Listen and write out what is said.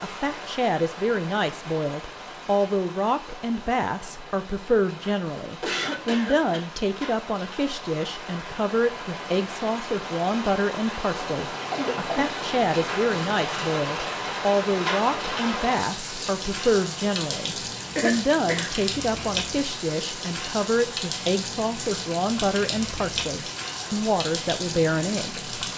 A fat shad is very nice boiled, although rock and bass are preferred generally. When done, take it up on a fish dish and cover it with egg sauce or drawn butter and parsley. A fat shad is very nice boiled, although rock and bass are preferred generally. When done, take it up on a fish dish and cover it with egg sauce or drawn butter and parsley, and water that will bear an egg.